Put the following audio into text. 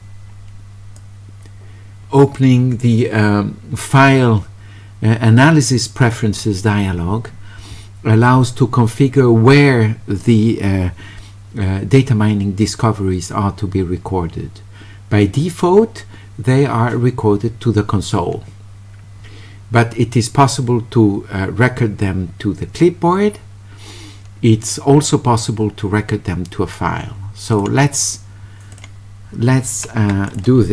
opening the file analysis preferences dialog allows to configure where the data mining discoveries are to be recorded. By default, they are recorded to the console, but it is possible to record them to the clipboard. It's also possible to record them to a file. So let's do this.